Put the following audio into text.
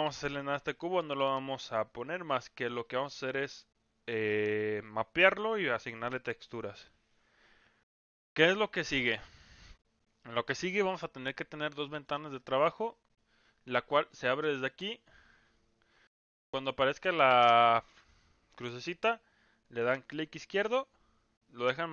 vamos a hacerle nada a este cubo, no lo vamos a poner, más que lo que vamos a hacer es mapearlo y asignarle texturas. ¿Qué es lo que sigue? En lo que sigue vamos a tener que tener dos ventanas de trabajo, la cual se abre desde aquí. Cuando aparezca la crucecita, le dan clic izquierdo, lo dejan